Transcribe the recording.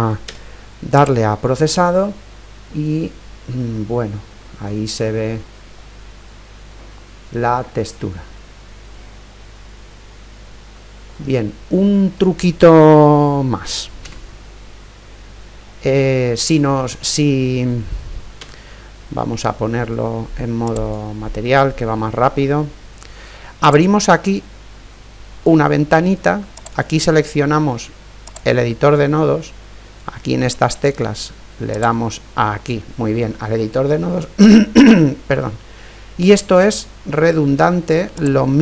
darle a procesado y bueno, ahí se ve la textura. Bien, un truquito más. Vamos a ponerlo en modo material, que va más rápido. Abrimos aquí una ventanita, aquí seleccionamos el editor de nodos, aquí en estas teclas le damos aquí, muy bien, al editor de nodos, perdón, y esto es redundante, lo mismo.